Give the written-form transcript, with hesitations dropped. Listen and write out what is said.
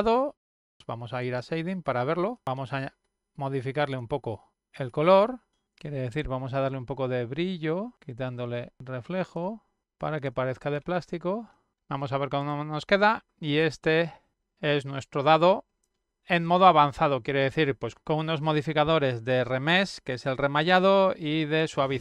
Vamos a ir a Shading para verlo. Vamos a modificarle un poco el color. Quiere decir, vamos a darle un poco de brillo, quitándole reflejo para que parezca de plástico. Vamos a ver cómo nos queda. Y este es nuestro dado en modo avanzado. Quiere decir, pues con unos modificadores de remesh, que es el remallado, y de suavizado.